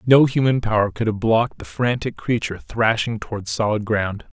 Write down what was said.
No human power could have blocked the frantic creature thrashing towards solid ground.